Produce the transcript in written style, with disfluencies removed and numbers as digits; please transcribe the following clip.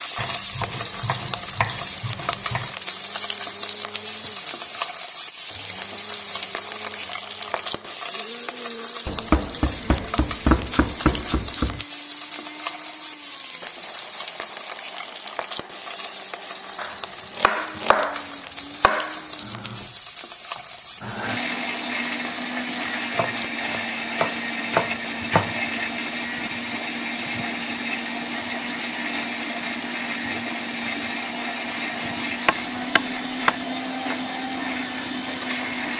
(no speech)